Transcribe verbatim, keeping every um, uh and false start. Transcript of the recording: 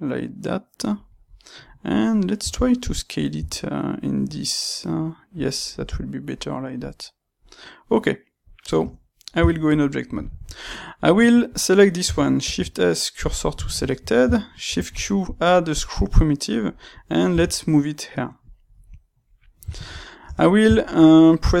like that. And let's try to scale it uh, in this. Uh, yes, that will be better like that. Okay, so I will go in object mode. I will select this one, Shift S, cursor to selected, Shift Q, add a screw primitive, and let's move it here. I will uh, press